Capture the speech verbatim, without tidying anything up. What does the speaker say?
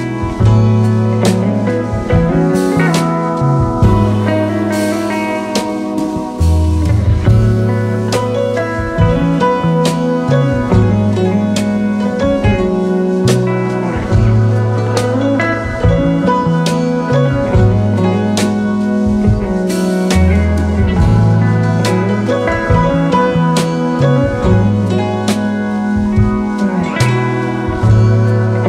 (no speech)